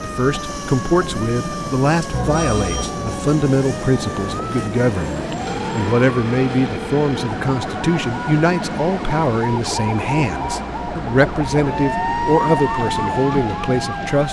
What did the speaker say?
First comports with, the last violates the fundamental principles of good government, and whatever may be the forms of the Constitution unites all power in the same hands. Representative or other person holding a place of trust